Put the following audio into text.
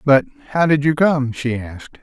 "But how did you come?" she asked.